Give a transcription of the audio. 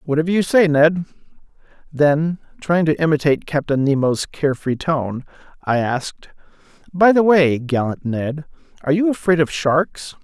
"Whatever you say, Ned." Then, trying to imitate Captain Nemo's carefree tone, I asked, "By the way, gallant Ned, are you afraid of sharks?"